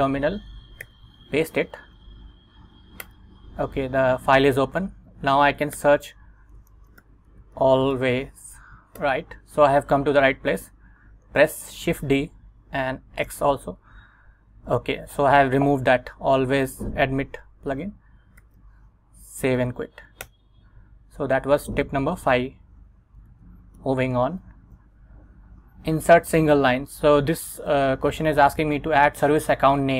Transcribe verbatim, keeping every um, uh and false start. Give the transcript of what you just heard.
terminal, paste it. Okay, the file is open. Now I can search always, right? So I have come to the right place. Press Shift D and X also. Okay, so I have removed that always admit plugin. Save and quit. So that was tip number five. Moving on. Insert single line. So this uh, question is asking me to add service account name